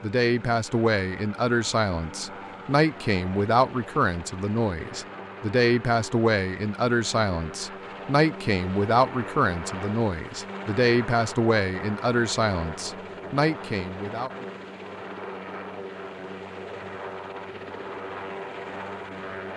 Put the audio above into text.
The day passed away in utter silence. Night came without recurrence of the noise. The day passed away in utter silence. Night came without recurrence of the noise. The day passed away in utter silence. Night came without...